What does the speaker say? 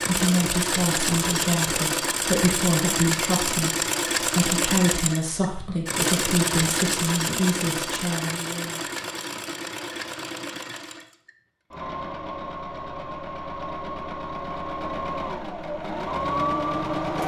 as a mental force and gentle that before had been trotting, and he carried him as softly as if he had been sitting in the easiest chair in the room.